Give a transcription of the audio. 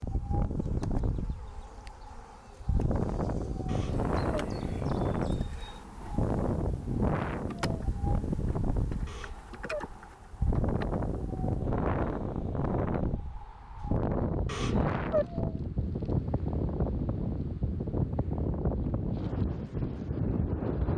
(no speech)